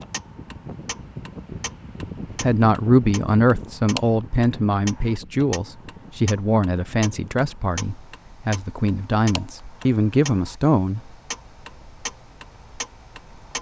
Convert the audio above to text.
Had not Ruby unearthed some old pantomime paste jewels she had worn at a fancy dress party as the Queen of Diamonds, even give him a stone.